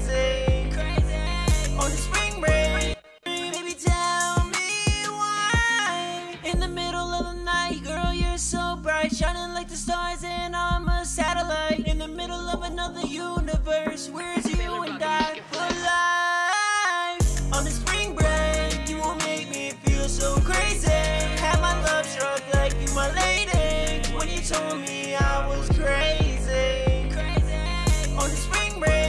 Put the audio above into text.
On the spring break, baby, tell me why. In the middle of the night, girl, you're so bright, shining like the stars, and I'm a satellite. In the middle of another universe, where's you and I alive? On the spring break, you will make me feel so crazy. Had my love struck like you my lady when you told me I was crazy. On the spring break.